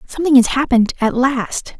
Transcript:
Something has happened at last.